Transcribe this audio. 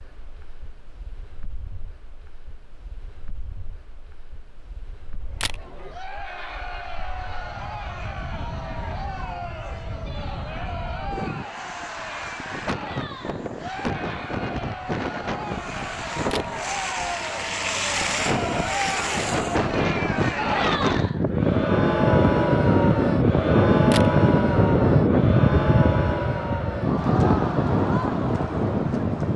(no speech)